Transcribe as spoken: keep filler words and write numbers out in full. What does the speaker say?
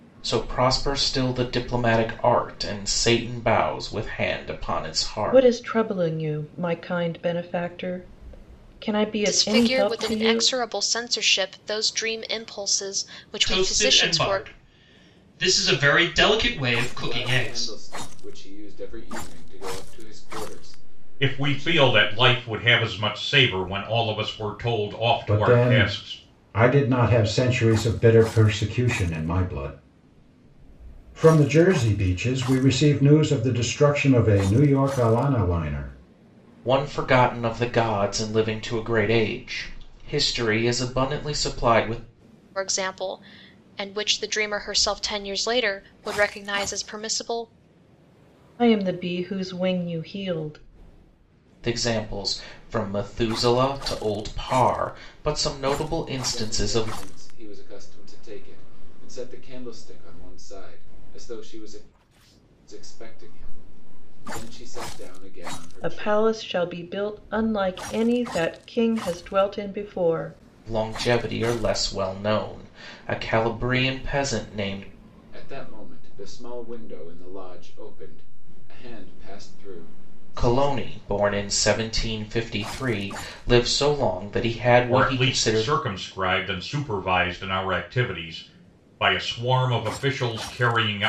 So prospers still the diplomatic art, And Satan bows with hand upon its heart. What is troubling you, my kind benefactor? Can I be of any help to you? Disfigure with inexorable censorship those dream impulses which we physicians work. This is a very delicate way of cooking eggs. Which he used every evening to go up to his quarters. If we feel that life would have as much savor when all of us were told off to but our then, tasks. I did not have centuries of bitter persecution in my blood. From the Jersey beaches, we received news of the destruction of a New York Alana liner. One forgotten of the gods and living to a great age. History is abundantly supplied with, for example, and which the dreamer herself ten years later would recognize as permissible. I am the bee whose wing you healed. Examples from Methuselah to Old Parr, but some notable instances of he was accustomed to take it and set the candlestick on one side, as though she was expecting him. Then she sat down again on her A chair. Palace shall be built unlike any that king has dwelt in before. Longevity are less well known. A Calabrian peasant named. At that moment, the small window in the lodge opened. A hand passed through. Coloni, born in seventeen fifty-three, lived so long that he had what he considered circumscribed and supervised in our activities by a swarm of officials carrying